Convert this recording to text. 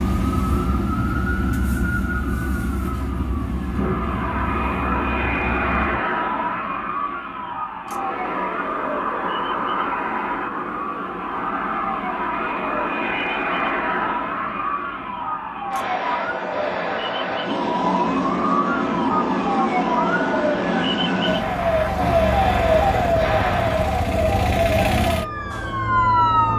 (no speech)